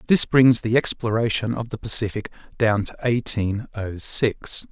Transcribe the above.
This brings the exploration of the Pacific down to 1806.